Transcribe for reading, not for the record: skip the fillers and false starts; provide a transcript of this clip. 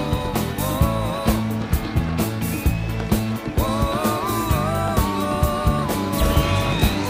(no speech)